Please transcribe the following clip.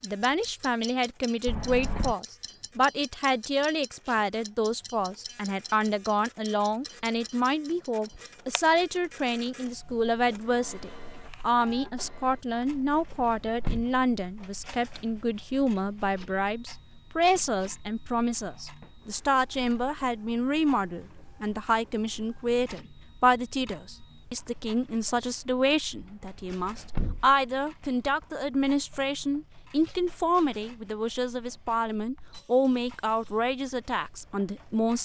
The banished family had committed great faults, but it had dearly expiated those faults and had undergone a long, and it might be hoped, a salutary training in the school of adversity. Army of Scotland, now quartered in London, was kept in good humour by bribes, praisers and promises. The Star Chamber had been remodelled and the High Commission created by the Tudors. Is the king in such a situation that he must either conduct the administration in conformity with the wishes of his parliament or make outrageous attacks on the most